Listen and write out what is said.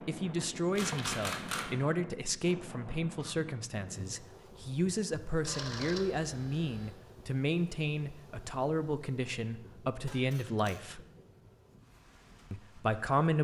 If he destroys himself in order to escape from painful circumstances, he uses a person merely as a means to maintain a tolerable condition up to the end of life. By common